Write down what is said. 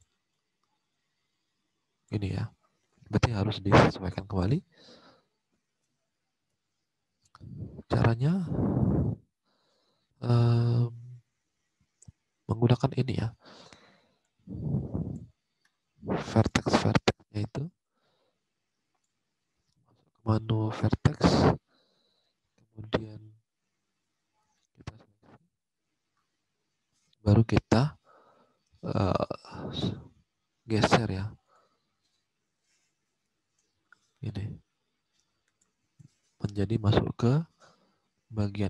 Ini ya. Berarti harus disesuaikan kembali. Caranya menggunakan ini ya. Vertex-vertexnya itu. Menu vertex. Kemudian kita seleksi. Baru kita geser ya. Ini menjadi masuk ke bagian